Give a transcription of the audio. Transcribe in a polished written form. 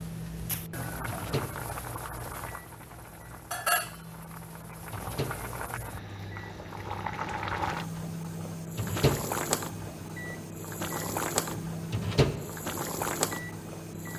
(no speech)